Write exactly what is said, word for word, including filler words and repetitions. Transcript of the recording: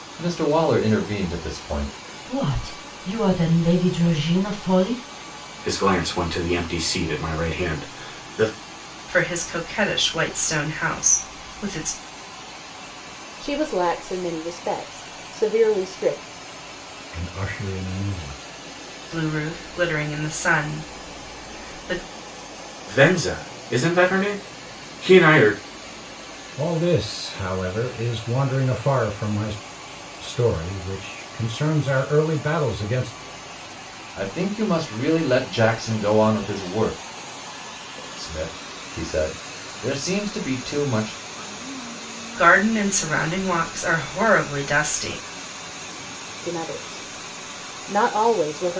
Mister Waller intervened at this point. What? You are then Lady Georgina Foley? His glance went to the empty seat at my right hand. The... For his coquettish white stone house, with its... She was lax in many respects, severely strict. And usher in a new one. Blue roof, glittering in the sun. But... Venza, isn't that her name? He and I are... All this, however, is wandering afar from my story, which concerns our early battles against... I think you must really let Jackson go on with his work, Smith, he said. There seems to be too much... Garden and surrounding walks are horribly dusty. To others. Not always with